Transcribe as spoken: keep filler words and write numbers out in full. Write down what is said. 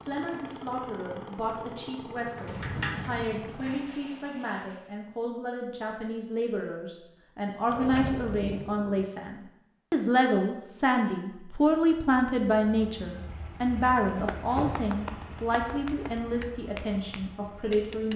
Clement the Slaughterer bought a cheap vessel, hired twenty-three phlegmatic and cold-blooded Japanese laborers, and organized a raid on Laysan. It is level, sandy, poorly planted by nature, and barren of all things likely to enlist the attention of predatory